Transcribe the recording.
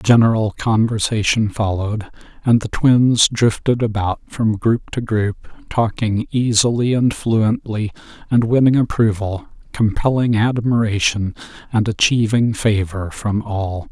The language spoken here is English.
General conversation followed, and the twins drifted about from group to group, talking easily and fluently, and winning approval, compelling admiration, and achieving favor from all.